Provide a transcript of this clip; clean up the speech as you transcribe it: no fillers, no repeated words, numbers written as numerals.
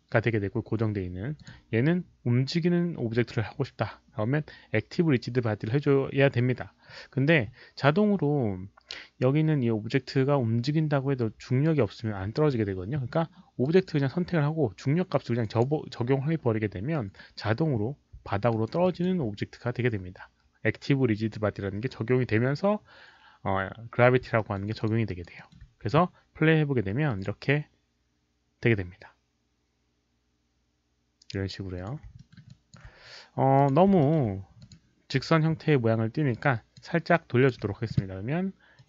되게 되고 고정되어 있는, 얘는 움직이는 오브젝트를 하고 싶다 그러면 액티브 리지드 바디를 해줘야 됩니다. 근데 자동으로 여기는 이 오브젝트가 움직인다고 해도 중력이 없으면 안 떨어지게 되거든요. 그러니까 오브젝트 그냥 선택을 하고 중력 값을 그냥 적용해 버리게 되면 자동으로 바닥으로 떨어지는 오브젝트가 되게 됩니다. 액티브 리지드 바디라는 게 적용이 되면서 그라비티라고 하는 게 적용이 되게 돼요. 그래서 플레이 해보게 되면 이렇게 되게 됩니다. 이런 식으로요. 너무 직선 형태의 모양을 띄니까 살짝 돌려주도록 하겠습니다. 그러면